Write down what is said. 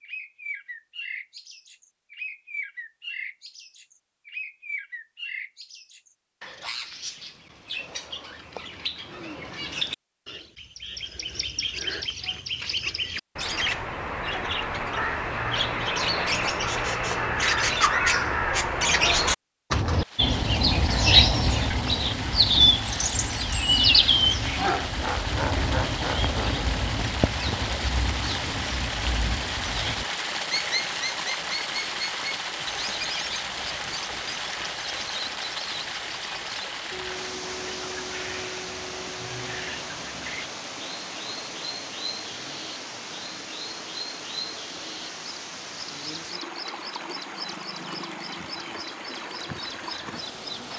(no speech)